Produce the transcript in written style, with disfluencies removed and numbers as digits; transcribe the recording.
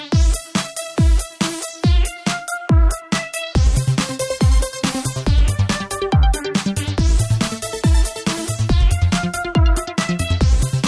(no speech)